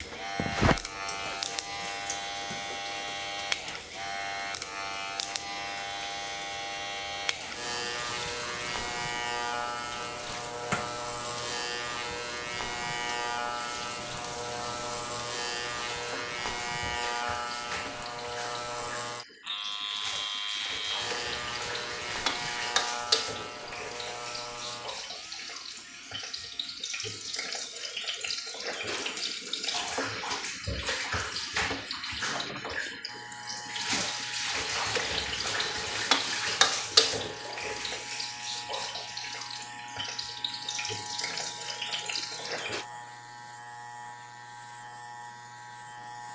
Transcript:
(no speech)